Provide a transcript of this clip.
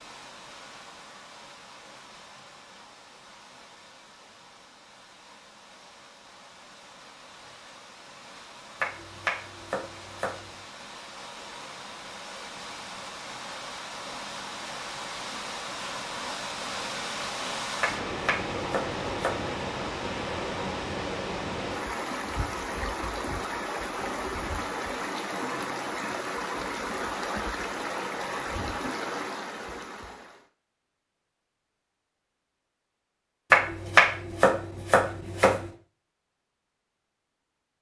(no speech)